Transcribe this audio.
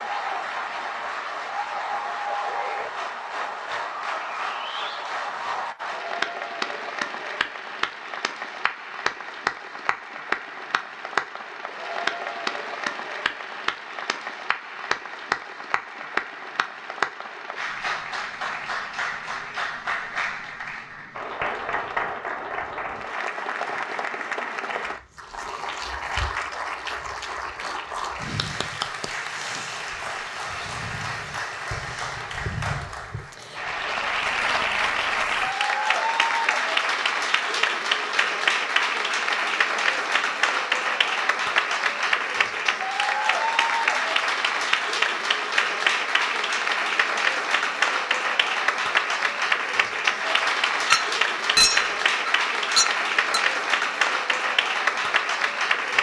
(no speech)